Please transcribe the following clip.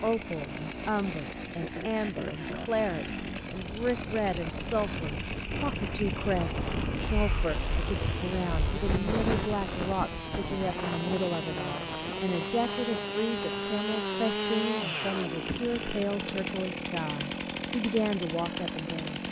opal and umber and amber and claret and brick red and sulphur, cockatoo crest, sulphur against brown, with another black rock sticking up in the middle of it all, and a decorative frieze of camels festooned in front of a pure pale turquoise sky. He began to walk up and down.